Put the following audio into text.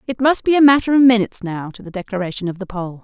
It must be a matter of minutes now to the declaration of the poll.